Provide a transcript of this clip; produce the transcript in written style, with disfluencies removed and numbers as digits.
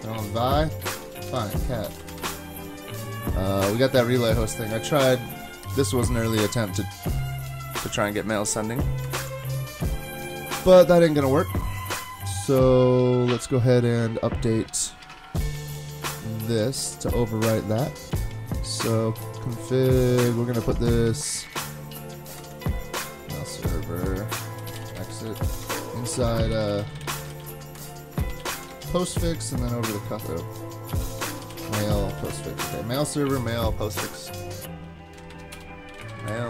Don't die? Fine, cat. We got that relay host thing. I tried... This was an early attempt to try and get mail sending. But that ain't gonna work. So let's go ahead and update this to overwrite that. So config, we're gonna put this mail server exit inside postfix and then over the custom mail postfix. Okay, mail server, mail postfix. Mail